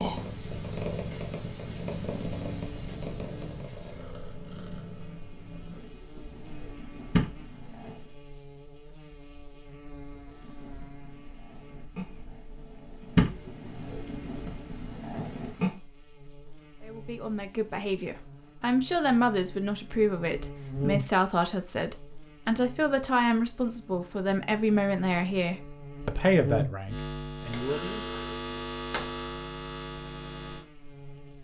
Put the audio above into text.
On their good behaviour. I'm sure their mothers would not approve of it, Miss Southard had said, and I feel that I am responsible for them every moment they are here. Pay a vet rank, and you will be